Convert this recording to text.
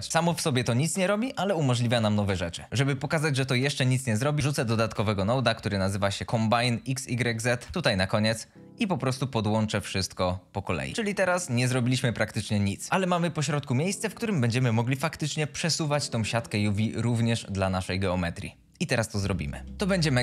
Samo w sobie to nic nie robi, ale umożliwia nam nowe rzeczy. Żeby pokazać, że to jeszcze nic nie zrobi, rzucę dodatkowego noda, który nazywa się Combine XYZ tutaj na koniec i po prostu podłączę wszystko po kolei. Czyli teraz nie zrobiliśmy praktycznie nic, ale mamy pośrodku miejsce, w którym będziemy mogli faktycznie przesuwać tą siatkę UV również dla naszej geometrii. I teraz to zrobimy. To będzie